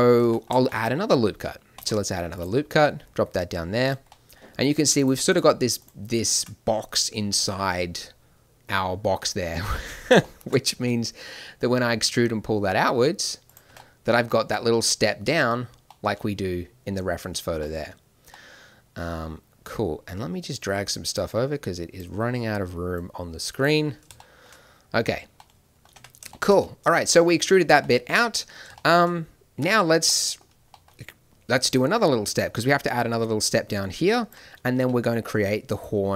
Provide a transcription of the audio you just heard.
So I'll add another loop cut. So let's add another loop cut, drop that down there. And you can see we've sort of got this box inside our box there, which means that when I extrude and pull that outwards, that I've got that little step down like we do in the reference photo there. Cool. And let me just drag some stuff over because it is running out of room on the screen. Okay. Cool. All right. So we extruded that bit out. Now let's do another little step because we have to add another little step down here, and then we're going to create the horn